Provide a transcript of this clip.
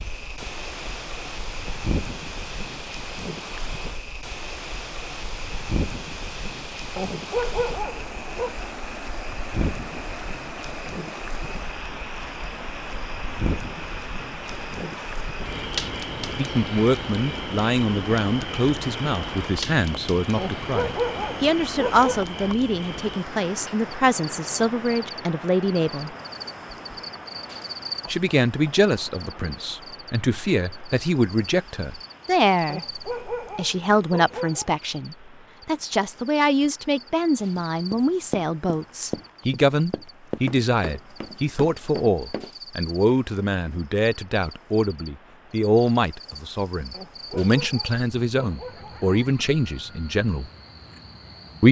Beaten workman, lying on the ground, closed his mouth with his hand so as not to cry. He understood also that the meeting had taken place in the presence of Silverbridge and of Lady Mabel. She began to be jealous of the prince, and to fear that he would reject her. There! As she held one up for inspection. That's just the way I used to make bends in mine when we sailed boats. He governed, he desired, he thought for all, and woe to the man who dared to doubt audibly the all-might of the sovereign, or mention plans of his own, or even changes in general.